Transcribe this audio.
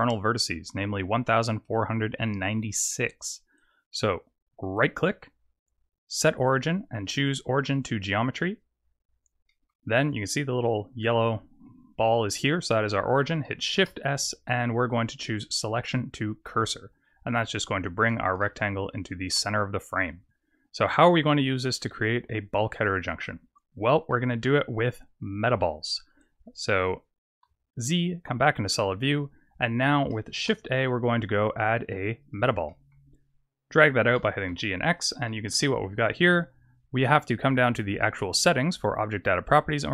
kernel vertices, namely 1496. So right click, set origin, and choose origin to geometry. Then you can see the little yellow ball is here, so that is our origin. Hit Shift S, and we're going to choose selection to cursor. And that's just going to bring our rectangle into the center of the frame. So how are we going to use this to create a bulk heterojunction? Well, we're going to do it with metaballs. So Z, come back into solid view, and now with Shift A, we're going to go add a metaball. Drag that out by hitting G and X, and you can see what we've got here. We have to come down to the actual settings for object data properties,